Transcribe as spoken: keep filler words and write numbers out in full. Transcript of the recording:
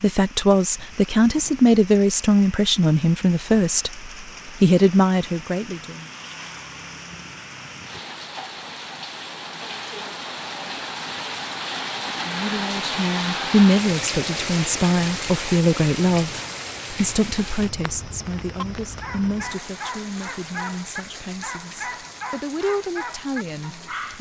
The fact was, the Countess had made a very strong impression on him from the first. He had admired her greatly during a middle-aged man who never expected to inspire or feel a great love. He stopped her protests by the oldest and most effectual method known in such cases. But the widow of an Italian